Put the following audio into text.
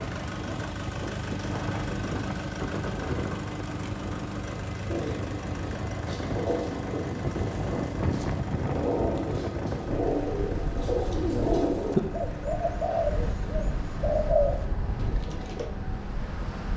(no speech)